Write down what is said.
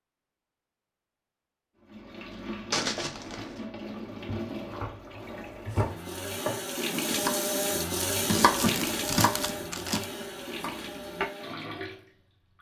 (no speech)